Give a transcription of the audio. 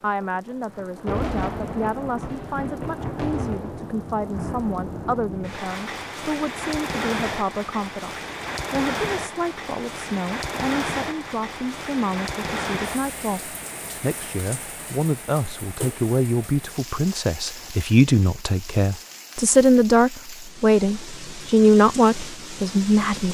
I imagine that there is no doubt that the adolescent finds it much easier to confide in someone other than the parent who would seem to be her proper confidant. There had been a slight fall of snow, and a sudden drop in the thermometer preceded nightfall. Next year, one of us will take away your beautiful princess, if you do not take care. To sit in the dark, waiting, she knew not what, was madness.